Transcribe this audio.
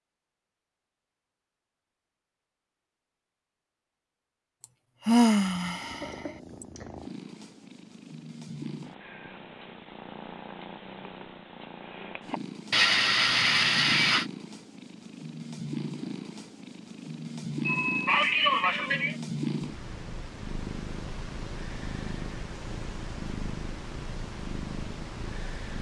(no speech)